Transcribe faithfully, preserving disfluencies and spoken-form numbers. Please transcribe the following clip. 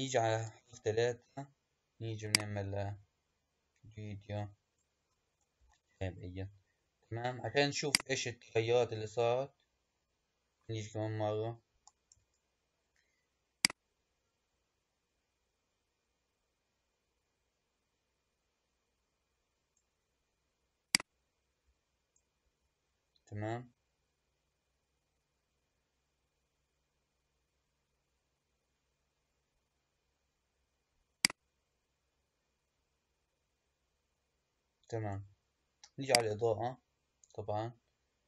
نيجي على حرف ثلاثة، نيجي بنعمل فيديو تابعيا. تمام، عشان نشوف ايش التغيرات اللي صارت. نيجي كمان مرة تمام. تمام، نيجي على الإضاءة طبعا